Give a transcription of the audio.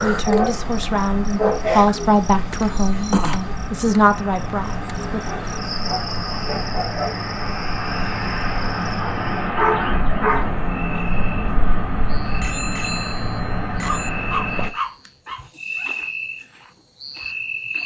He turned his horse round and brought the false bride back to her home, and said, "This is not the right bride."